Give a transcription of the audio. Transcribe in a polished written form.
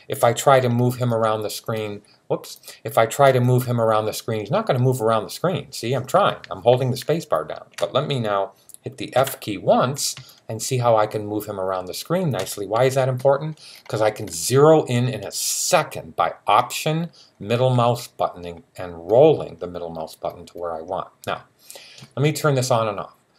If I try to move him around the screen, if I try to move him around the screen, he's not going to move around the screen. See, I'm trying. I'm holding the space bar down. But let me now hit the F key once and see how I can move him around the screen nicely. Why is that important? Because I can zero in a second by Option, middle mouse buttoning, and rolling the middle mouse button to where I want. Now, let me turn this on and off.